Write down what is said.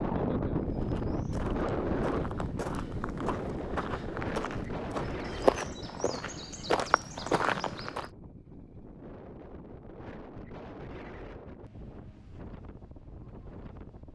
(no speech)